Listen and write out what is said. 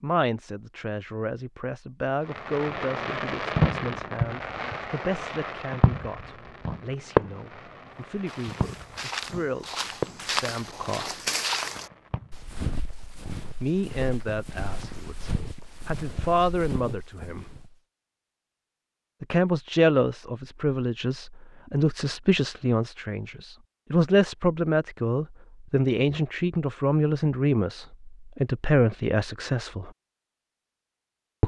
Mine, said the treasurer, as he pressed a bag of gold dust into the ex-policeman's hand. The best that can be got. Lace, you know. And Philly Greenberg was thrilled. Damn the cost. Me and that ass, he would say. I'd been father and mother to him. The camp was jealous of his privileges and looked suspiciously on strangers. It was less problematical than the ancient treatment of Romulus and Remus, and apparently as successful.